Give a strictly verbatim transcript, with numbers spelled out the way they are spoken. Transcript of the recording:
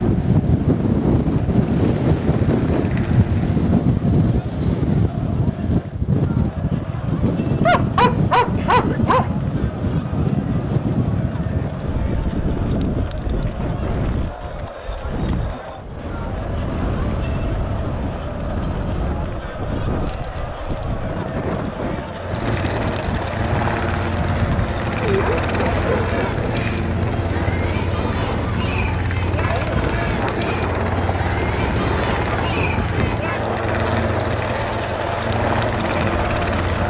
(no speech)